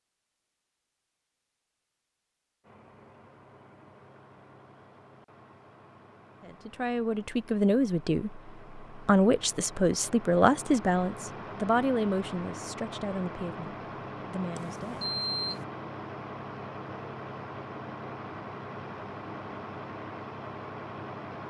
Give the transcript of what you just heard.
To try what a tweak of the nose would do, on which the supposed sleeper lost his balance. The body lay motionless, stretched out on the pavement. The man was dead.